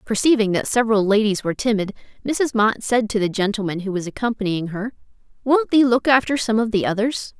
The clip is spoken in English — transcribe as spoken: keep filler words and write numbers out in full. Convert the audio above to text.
Perceiving that several ladies were timid, Missus Mott said to the gentleman who was accompanying her, "Won't thee look after some of the others?"